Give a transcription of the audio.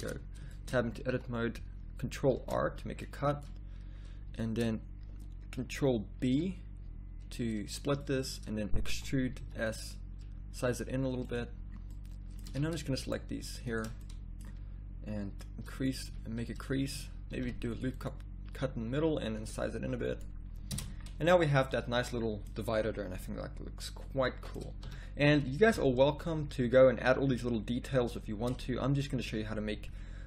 go. Tab into edit mode, Control R to make a cut, and then Control B to split this, and then extrude S, size it in a little bit. And I'm just going to select these here and increase and make a crease, maybe do a loop cut in the middle and then size it in a bit. And now we have that nice little divider there, and I think that looks quite cool. And you guys are welcome to go and add all these little details if you want to. I'm just going to show you how to make